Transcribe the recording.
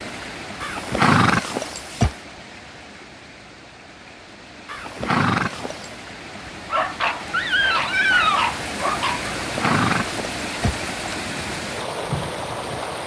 (no speech)